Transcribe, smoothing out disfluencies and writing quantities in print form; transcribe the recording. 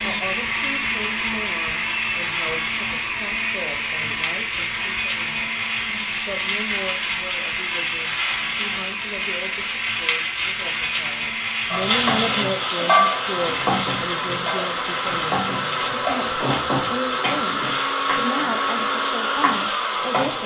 Her honesty pays more than Howard Tippett counts gold on a night and frequently. But no more will ever visit. Be mindful of the old bishop's words with reconciling. Many men of note joined his spirit and the great deal of people listened. But now, as it is so fine, I guess